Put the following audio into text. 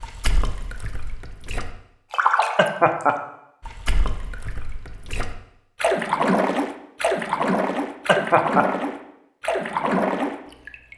(no speech)